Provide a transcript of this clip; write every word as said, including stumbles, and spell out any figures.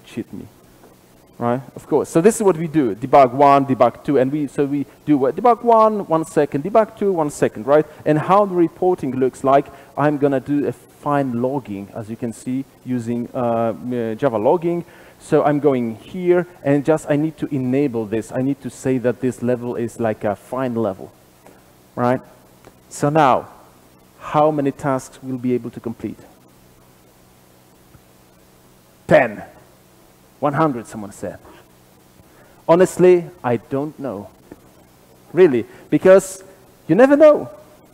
jitney, right? Of course. So this is what we do: debug one, debug two, and we so we do what? Debug one, one second, debug two, one second, right? And how the reporting looks like, I'm gonna do a fine logging, as you can see, using uh, Java logging. So I'm going here, and just I need to enable this. I need to say that this level is like a fine level, right? So now, how many tasks we'll be able to complete? ten. one hundred, someone said. Honestly, I don't know. Really, because you never know.